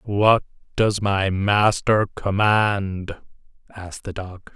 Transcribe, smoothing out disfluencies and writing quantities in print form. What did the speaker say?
"What does my master command?" asked the dog.